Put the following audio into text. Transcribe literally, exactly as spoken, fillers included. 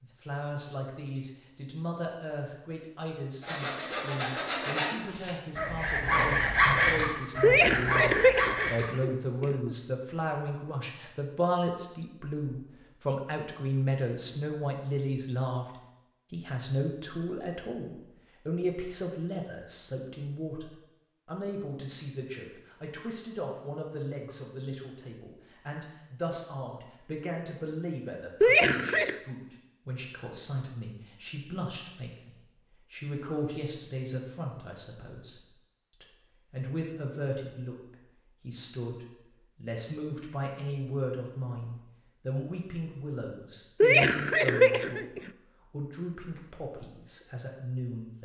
With flowers like these did Mother Earth great Ida's seeds bloom, when Jupiter, his father goddess, clothed his mother in love. There glowed the rose, the flowering rush, the violet's deep bloom. From out green meadows snow-white lilies laughed. He has no tool at all, only a piece of leather soaked in water. Unable to see the joke, I twisted off one of the legs of the little table, and, thus armed, began to belabour the pugnacious brute. When she caught sight of me, she blushed faintly. She recalled yesterday's affront, I suppose. And with averted look he stood, less moved by any word of mine than weeping willows in mid-October, or drooping poppies as at noon